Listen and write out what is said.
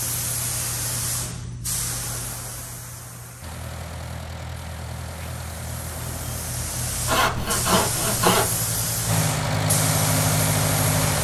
(no speech)